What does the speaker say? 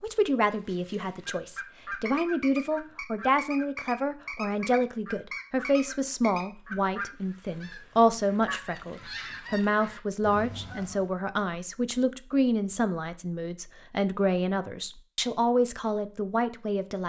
Which would you rather be if you had the choice? Divinely beautiful, or dazzlingly clever, or angelically good? Her face was small, white, and thin, also much freckled. Her mouth was large, and so were her eyes, which looked green in some lights and moods, and gray in others. I shall always call it the white way of delight.